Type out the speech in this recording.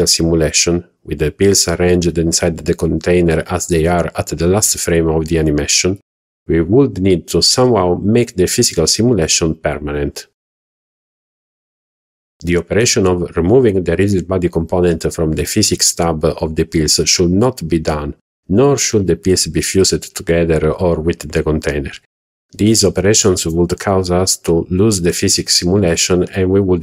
simulation, with the pills arranged inside the container as they are at the last frame of the animation, we would need to somehow make the physical simulation permanent. The operation of removing the rigid body component from the physics tab of the pills should not be done, nor should the pills be fused together or with the container. These operations would cause us to lose the physics simulation and we would